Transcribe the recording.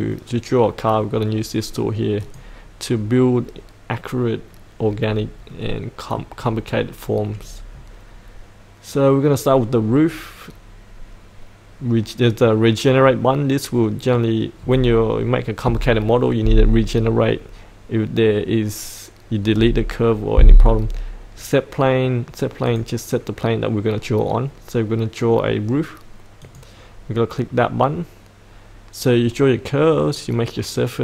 to draw a card, we're going to use this tool here to build accurate, organic and complicated forms. So we're going to start with the roof, which there's the regenerate button. This will generally, when you make a complicated model, you need to regenerate if you delete the curve or any problem. Set plane, just set the plane that we're going to draw on. So we're going to draw a roof. We're going to click that button. So you draw your curves, you make your surface